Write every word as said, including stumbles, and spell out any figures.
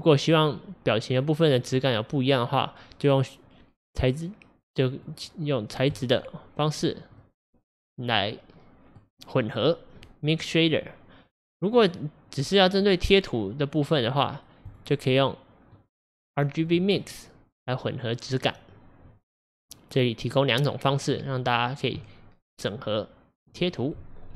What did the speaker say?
如果希望表情的部分的质感有不一样的话，就用材质就用材质的方式来混合 mix shader。如果只是要针对贴图的部分的话，就可以用 R G B mix 来混合质感。这里提供两种方式，让大家可以整合贴图。